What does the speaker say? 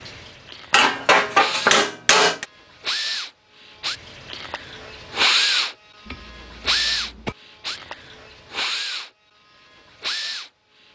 (no speech)